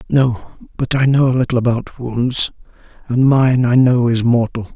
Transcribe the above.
No, but I know a little about wounds, and mine I know is mortal.